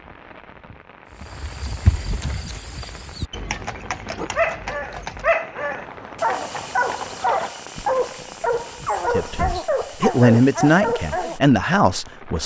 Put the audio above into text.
Tiptoes. It lent him its nightcap, and the house was